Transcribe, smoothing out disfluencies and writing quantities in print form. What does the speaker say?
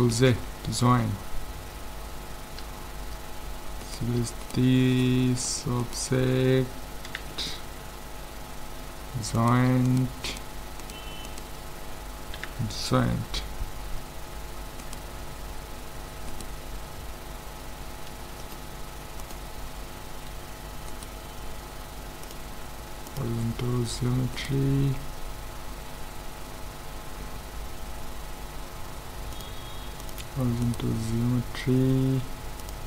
Z design. Select this object, designed. Horizontal geometry.